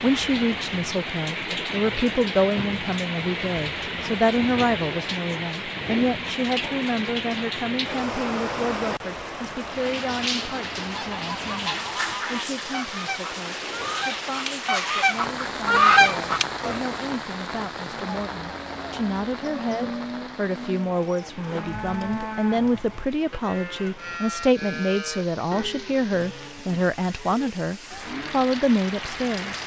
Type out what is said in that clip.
When she reached Mistletoe, there were people going and coming every day, so that an arrival was no event. And yet she had to remember that her coming campaign with Lord Rufford must be carried on in part beneath her aunt's eye. When she had come to Mistletoe, she had fondly hoped that none of the family there would know anything about Mr. Morton. She nodded her head, heard a few more words from Lady Drummond, and then, with a pretty apology and a statement made so that all should hear her that her aunt wanted her, followed the maid upstairs.